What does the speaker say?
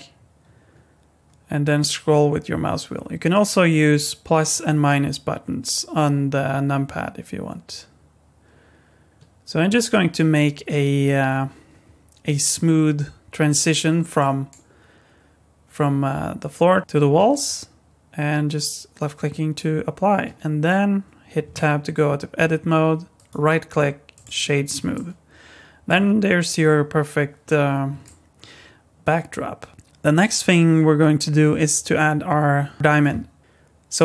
and then scroll with your mouse wheel. You can also use plus and minus buttons on the numpad if you want. So I'm just going to make a smooth transition from the floor to the walls, and just left clicking to apply, and then hit tab to go out of edit mode, right click, shade smooth. Then there's your perfect backdrop. The next thing we're going to do is to add our diamond.